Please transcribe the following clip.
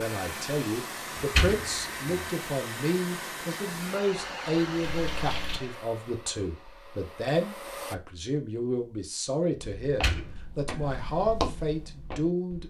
Well, I tell you, the prince looked upon me as the most amiable captive of the two. But then, I presume you will be sorry to hear that my hard fate doomed